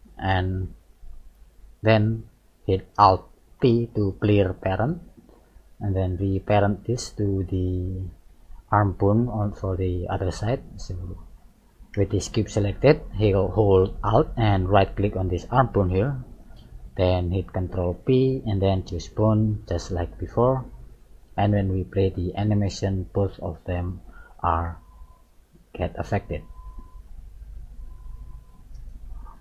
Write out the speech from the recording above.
and then hit Alt P to clear parent, and then we parent this to the ARM pun on for the other side. So with this cube selected, hold Alt and right click on this ARM pun here, then hit Ctrl P and then choose pun just like before. And when we play the animation, both of them get affected.